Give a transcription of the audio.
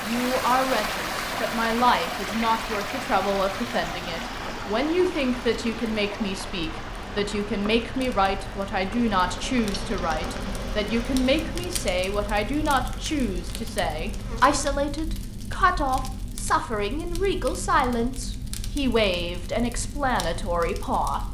You are reckless, but my life is not worth the trouble of defending it. When you think that you can make me speak, that you can make me write what I do not choose to write, that you can make me say what I do not choose to say, isolated, cut off, suffering in regal silence. He waved an explanatory paw.